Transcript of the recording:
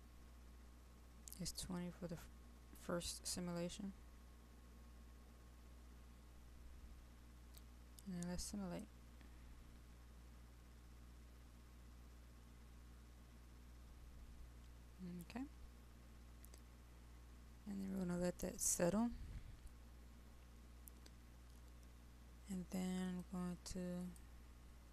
Is 20 for the first simulation. And let's simulate. Okay. And then we're going to let that settle. And then I'm going to